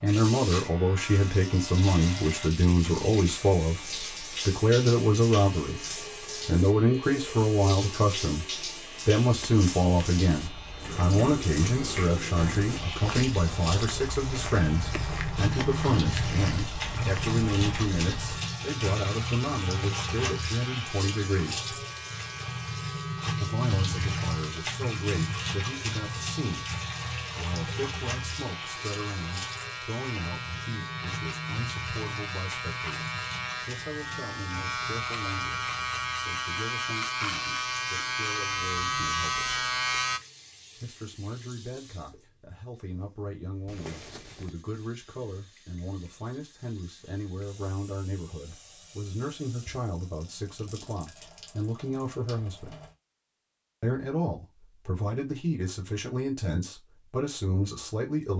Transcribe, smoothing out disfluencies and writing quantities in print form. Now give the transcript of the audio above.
and her mother, although she had taken some money, which the dunes were always full of, declared that it was a robbery, and though it increased for a while to custom, that must soon fall off again. On one occasion, Sir F. Chantrey, accompanied by 5 or 6 of his friends, entered the furnace, and, after remaining a few minutes, they brought out a thermometer which stood at 220 degrees. The violence of the fire was so great that he could not be seen, while a thick black smoke spread around, throwing out a heat which was unsupportable by spectators. This I will tell in the most careful language, so as to give us on command that skill of words may help us. Mistress Marjorie Badcock, a healthy and upright young woman, with a good rich color and one of the finest hen roosts anywhere around our neighborhood, was nursing her child about 6 of the clock, and looking out for her husband. Fire at all, provided the heat is sufficiently intense, but assumes a slightly